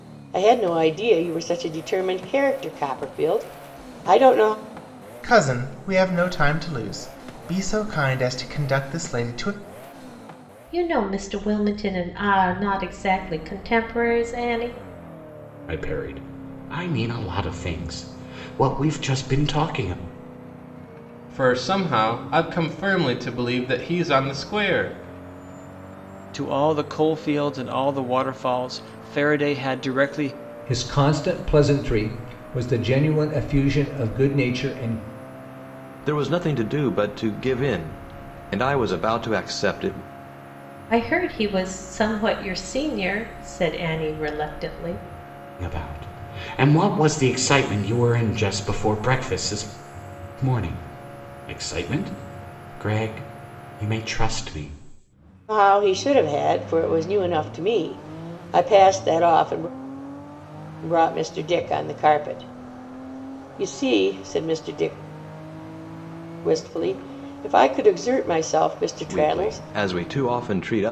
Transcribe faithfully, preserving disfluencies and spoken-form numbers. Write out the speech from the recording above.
I had no idea you were such a determined character, Copperfield. I don't know... Cousin, we have no time to lose. Be so kind as to conduct this lady to a... You know Mister Wilmington and I are not exactly contemporaries, Annie, I parried. I mean a lot of things. What we've just been talking about. For somehow I've come firmly to believe that he's on the square. To all the coal fields and all the waterfalls, Faraday had directly... His constant pleasantry was the genuine effusion of good nature and... There was nothing to do but to give in, and I was about to accept it. I heard he was somewhat your senior, said Annie reluctantly. About. And what was the excitement you were in just before breakfast this morning? Excitement? Greg, you may trust me. How he should have had, for it was new enough to me. I passed that off and brought Mister Dick on the carpet. You see, said Mister Dick wistfully, if I could exert myself, Mister Traddles... As we too often treat